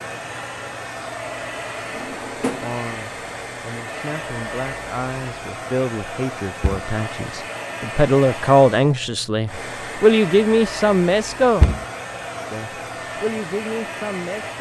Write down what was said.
Snapper and Black eyes were filled with hatred for Apaches. The peddler called anxiously, "Will you give me some mezcal? Will you give me some mezcal?"